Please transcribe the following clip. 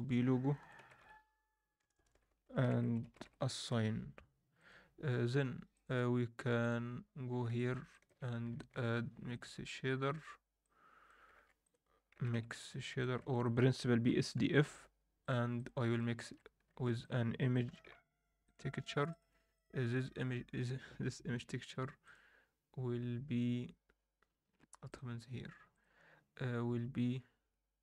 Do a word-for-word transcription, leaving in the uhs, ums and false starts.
بي logo and assign. Uh, then uh, we can go here and add mix shader, mix shader or principal B S D F, and I will mix with an image texture. Is this image is this image texture will be what happens here uh, will be